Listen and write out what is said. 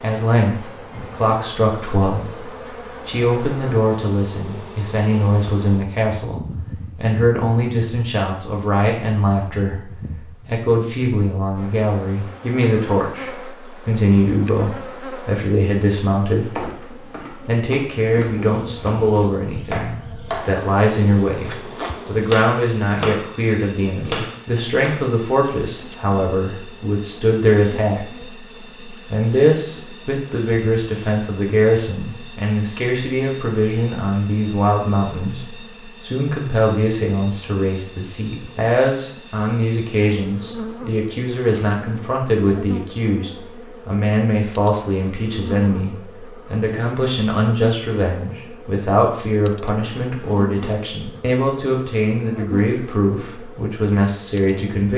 At length, the clock struck 12. She opened the door to listen if any noise was in the castle, and heard only distant shouts of riot and laughter echoed feebly along the gallery. "Give me the torch," continued Ugo, after they had dismounted, "and take care you don't stumble over anything that lies in your way, for the ground is not yet cleared of the enemy." The strength of the fortress, however, withstood their attack, and this, with the vigorous defense of the garrison and the scarcity of provision on these wild mountains, soon compelled the assailants to raise the siege. As, on these occasions, the accuser is not confronted with the accused, a man may falsely impeach his enemy, and accomplish an unjust revenge, without fear of punishment or detection. Able to obtain the degree of proof which was necessary to convict